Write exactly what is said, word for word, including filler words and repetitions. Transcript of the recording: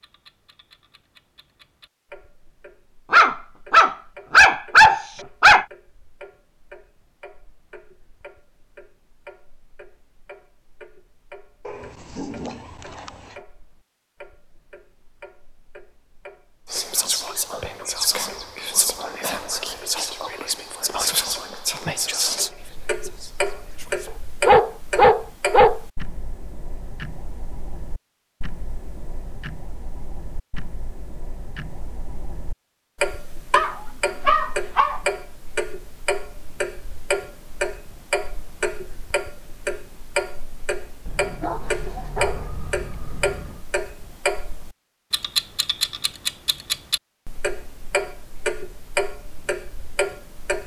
(no speech)